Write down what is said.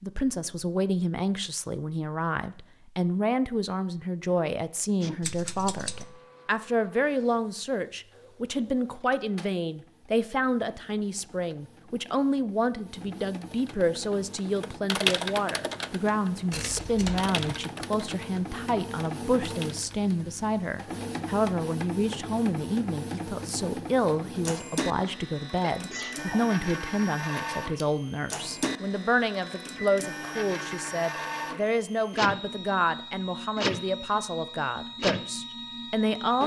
The princess was awaiting him anxiously when he arrived, and ran to his arms in her joy at seeing her dear father again. After a very long search, which had been quite in vain, they found a tiny spring, which only wanted to be dug deeper so as to yield plenty of water. The ground seemed to spin round, and she closed her hand tight on a bush that was standing beside her. However, when he reached home in the evening, he felt so ill he was obliged to go to bed, with no one to attend on him except his old nurse. When the burning of the blows had cooled, she said, "There is no God but the God, and Muhammad is the apostle of God." Thirst. And they all